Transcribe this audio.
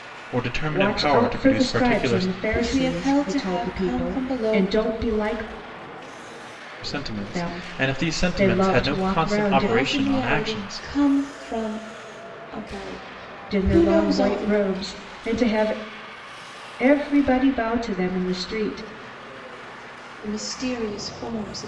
or determinate power to produce particular and don't be like sentiments. And if these sentiments had no constant operation on actions, come from above, in their long white robes, and to have everybody bow to them in the street. The mysterious forms